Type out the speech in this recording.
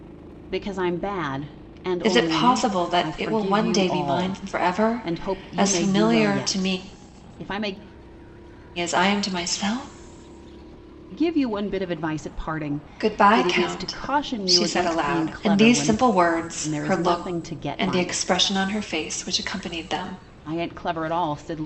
because I'm bad, and is it possible that it will one day be mine forever, and hope as familiar to me if I may as I am to myself? Give you one bit of advice at parting. Goodbye, Count, to caution you, she said aloud, and these simple words, her look, and the expression on her face which accompanied them. I ain't clever at all, said